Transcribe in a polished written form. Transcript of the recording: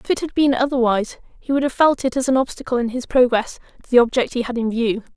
If it had been otherwise, he would have felt it as an obstacle in his progress to the object he had in view.